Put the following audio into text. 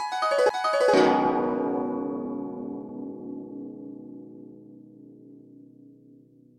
(no speech)